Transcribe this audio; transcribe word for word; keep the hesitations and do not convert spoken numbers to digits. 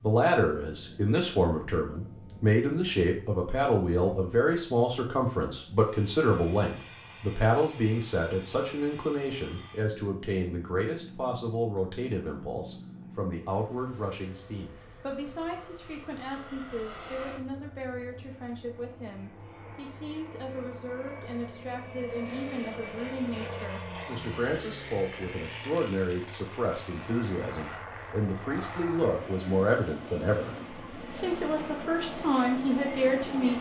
The latter is, in this form of turbine, made in the shape of a paddle wheel of very small circumference but considerable length, the paddles being set at such an inclination as to obtain the greatest possible rotative impulse from the outward rushing steam. But besides his frequent absences, there was another barrier to friendship with him. He seemed of a reserved and abstracted and even of a brooding nature. Mister Francis spoke with an extraordinary suppressed enthusiasm, and the priestly look was more evident than ever. Since it was the first time he had dared to meet